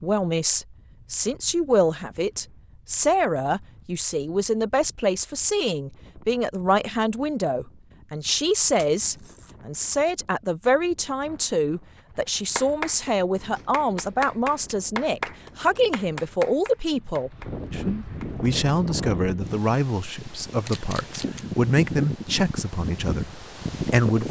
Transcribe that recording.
"Well, miss, since you will have it, Sarah, you see, was in the best place for seeing, being at the right hand window, and she said at the very time too, that she saw Miss Hale with her arms about master's neck, hugging him before all the people." We shall discover that the rivalships of the parts would make them checks upon each other, and would